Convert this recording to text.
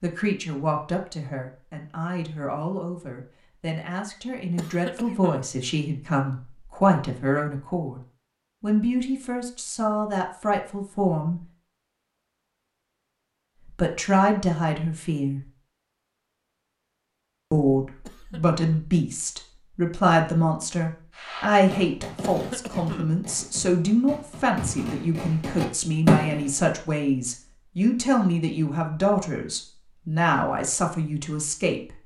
The creature walked up to her and eyed her all over, then asked her in a dreadful voice if she had come quite of her own accord. When Beauty first saw that frightful form, but tried to hide her fear. "Lord, but a beast," replied the monster. "I hate false compliments, so do not fancy that you can coax me by any such ways. You tell me that you have daughters. Now I suffer you to escape,